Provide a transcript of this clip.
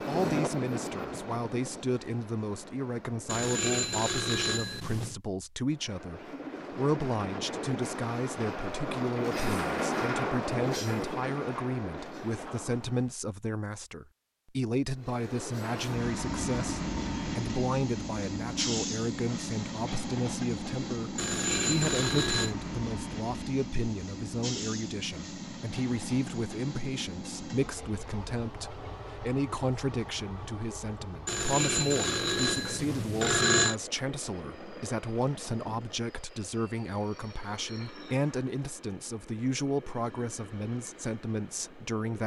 All these ministers, while they stood in the most irreconcilable opposition of principles to each other, were obliged to disguise their particular opinions and to pretend an entire agreement with the sentiments of their master. Elated by this imaginary success, and blinded by a natural arrogance and obstinacy of temper, he had entertained the most lofty opinion of his own erudition, and he received with impatience, mixed with contempt, any contradiction to his sentiment. Thomas More, who succeeded Wolsey as Chancellor, is at once an object deserving our compassion and an instance of the usual progress of men's sentiments during that